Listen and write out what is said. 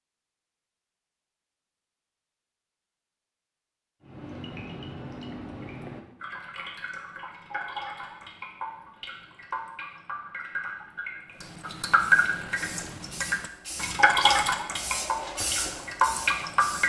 (no speech)